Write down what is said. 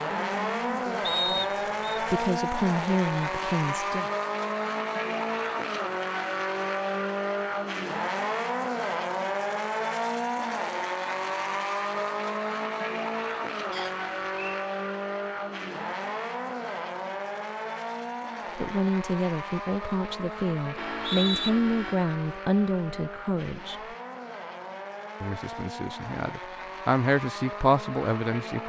because upon hearing of the king's death, but running together from all parts of the field, maintained their ground with undaunted courage. Here's this sensation he added. I'm here to seek possible evidence